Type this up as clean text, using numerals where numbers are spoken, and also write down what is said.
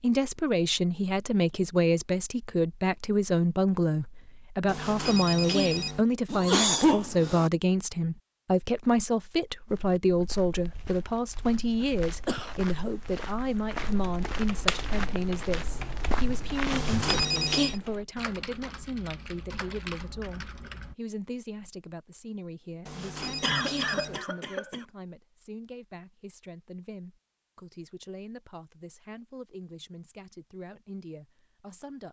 In desperation, he had to make his way as best he could back to his own bungalow, about half a mile away, only to find that also barred against him. "I've kept myself fit," replied the old soldier, "for the past 20 years, in the hope that I might command in such a campaign as this." He was puny and sickly, and for a time it did not seem likely that he would live at all. He was enthusiastic about the scenery here, and his championships in the bracing climate soon gave back his strength and vim. The difficulties which lay in the path of this handful of Englishmen scattered throughout India are summed up